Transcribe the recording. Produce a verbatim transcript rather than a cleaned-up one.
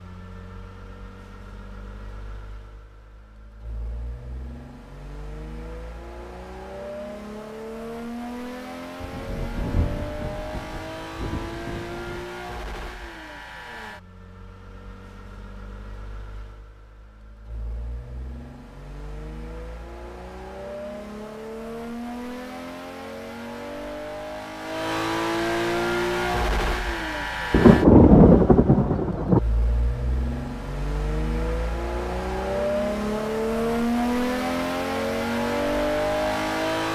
(no speech)